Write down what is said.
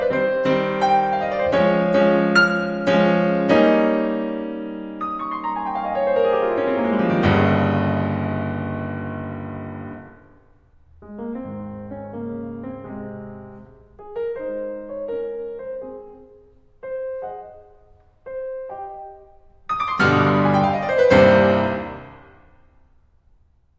(no speech)